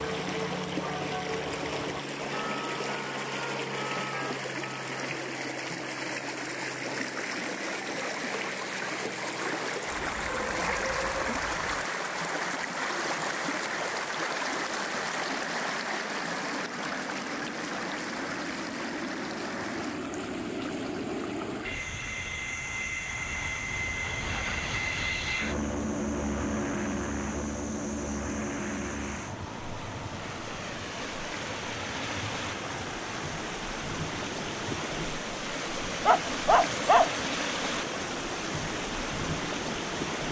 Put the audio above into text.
(no speech)